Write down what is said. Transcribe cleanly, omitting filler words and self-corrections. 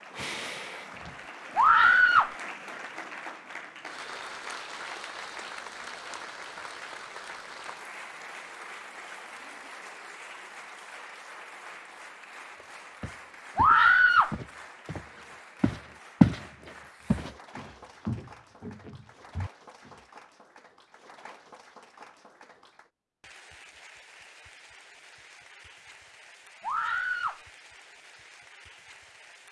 (no speech)